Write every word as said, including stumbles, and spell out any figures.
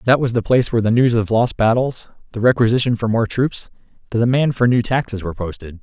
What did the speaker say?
That was the place where the news of lost battles, the requisition for more troops, the demand for new taxes were posted.